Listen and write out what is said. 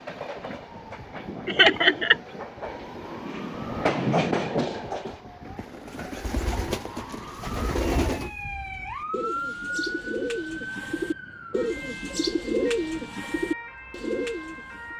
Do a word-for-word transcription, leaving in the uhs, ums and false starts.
(no speech)